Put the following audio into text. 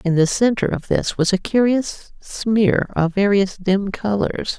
In the center of this was a curious smear of various dim colors.